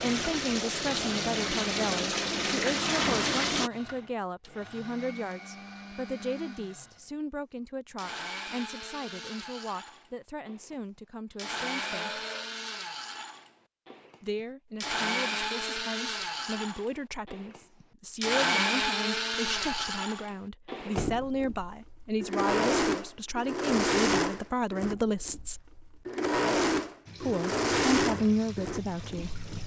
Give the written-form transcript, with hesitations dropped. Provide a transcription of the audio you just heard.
and thinking discretion the better part of valor, she urged her horse once more into a gallop for a few hundred yards, but the jaded beast soon broke into a trot and subsided into a walk that threatened soon to come to a standstill. There, in a tangle of his horse's harness and of embroidered trappings, the Sieur de la Montaigne lay stretched upon the ground, with his saddle near by, and his rider on his horse was trotting aimlessly about at the farther end of the lists. Poor, and having your wits about you,